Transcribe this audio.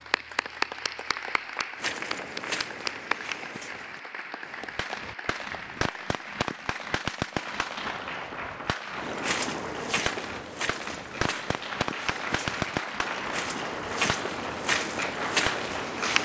(no speech)